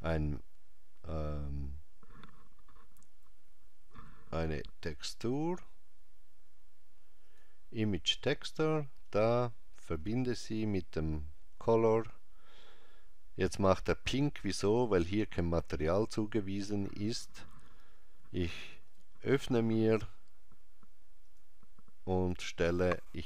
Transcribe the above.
eine Textur, Image Texture, da verbinde sie mit dem Color. Jetzt macht er pink, wieso? Weil hier kein Material zugewiesen ist. Ich öffne mir und stelle